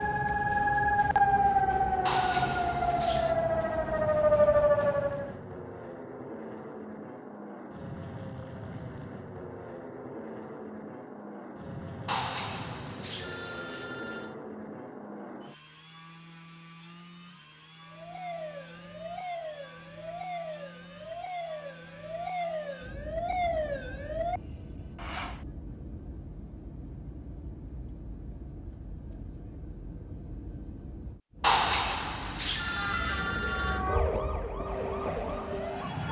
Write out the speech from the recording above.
(no speech)